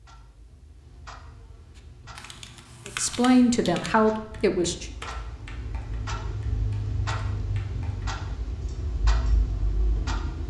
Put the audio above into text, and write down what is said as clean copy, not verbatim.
Explain to them how it was.